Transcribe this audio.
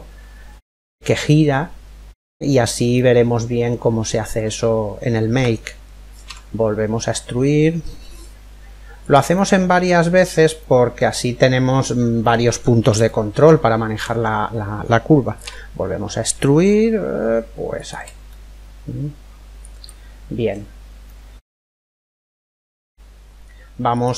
que gira, y así veremos bien cómo se hace eso en el make. Volvemos a extruir. Lo hacemos en varias veces porque así tenemos varios puntos de control para manejar la curva. Volvemos a extruir, pues ahí. Bien. Vamos